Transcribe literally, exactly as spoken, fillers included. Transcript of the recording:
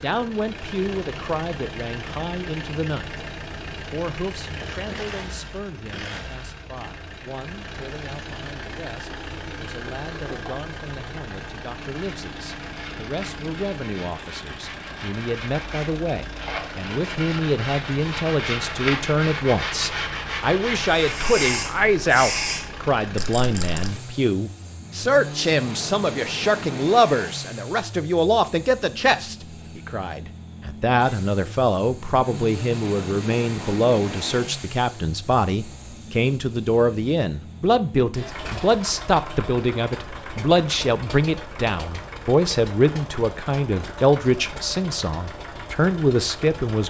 Down went Pew with a cry that rang high into the night. Four hoofs trampled and spurned him and passed by. One, trailing out behind the rest, was a lad that had gone from the hamlet to Doctor Livesey's. The rest were revenue officers, whom he had met by the way, and with whom he had had the intelligence to return at once. "I wish I had put his eyes out!" cried the blind man, Pew. "Search him, some of you shirking lubbers, and the rest of you aloft, and get the chest!" he cried. At that another fellow, probably him who had remained below to search the captain's body, came to the door of the inn. "Blood built it. Blood stopped the building of it. Blood shall bring it down." The voice had risen to a kind of eldritch sing-song, turned with a skip, and was